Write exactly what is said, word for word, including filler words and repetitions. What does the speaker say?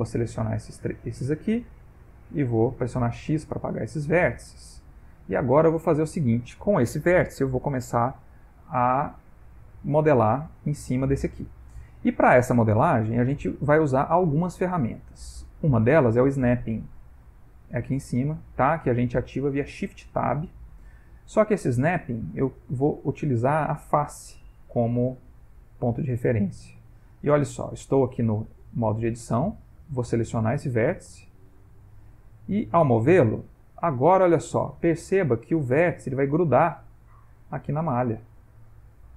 Vou selecionar esses, esses aqui e vou pressionar X para apagar esses vértices. E agora eu vou fazer o seguinte, com esse vértice eu vou começar a modelar em cima desse aqui. E para essa modelagem a gente vai usar algumas ferramentas. Uma delas é o Snapping, é aqui em cima, tá? Que a gente ativa via Shift Tab. Só que esse Snapping eu vou utilizar a face como ponto de referência. E olha só, estou aqui no modo de edição, vou selecionar esse vértice e ao movê-lo, agora olha só, perceba que o vértice ele vai grudar aqui na malha.